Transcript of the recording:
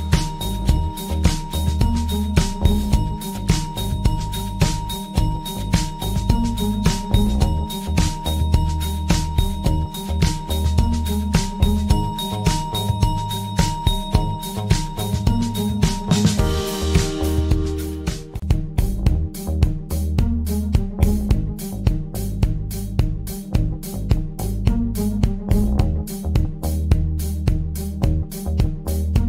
(no speech)